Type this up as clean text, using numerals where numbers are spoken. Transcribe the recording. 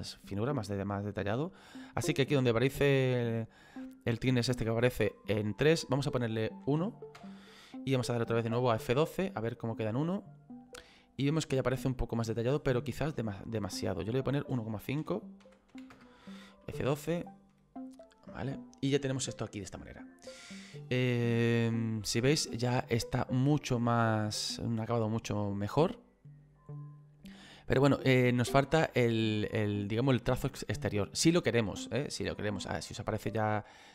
finura, más detallado. Así que aquí donde aparece el tines este que aparece en 3, vamos a ponerle 1. Y vamos a dar otra vez de nuevo a F12, a ver cómo queda en 1. Y vemos que ya aparece un poco más detallado, pero quizás demasiado. Yo le voy a poner 1,5. F12. Vale. Y ya tenemos esto aquí de esta manera. Si veis, ya está mucho más... un acabado mucho mejor. Pero bueno, nos falta digamos, el trazo exterior. Si lo queremos, si os aparece ya